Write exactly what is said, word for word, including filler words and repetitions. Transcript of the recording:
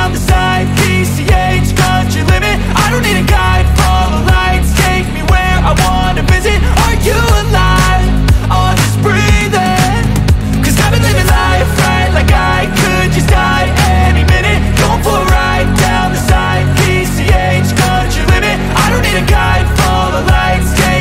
on the side, P C H, country limit. I don't need a guide, follow lights, take me where I wanna visit. Are you alive? Or just breathing? Cause I've been living life right like I could just die any minute. Going for a ride down the side, P C H, country limit. I don't need a guide, follow lights, take